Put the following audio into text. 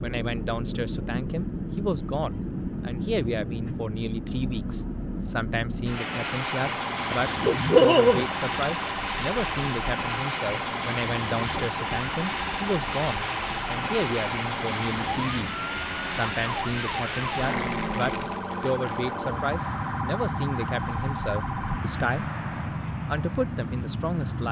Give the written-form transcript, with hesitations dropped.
When I went downstairs to thank him, he was gone. And here we have been for nearly 3 weeks, sometimes seeing the captain's yacht, but to our great surprise, never seeing the captain himself. When I went downstairs to thank him, he was gone. And here we have been for nearly 3 weeks, sometimes seeing the captain's yacht, but to our great surprise, never seeing the captain himself this time. And to put them in the strongest light,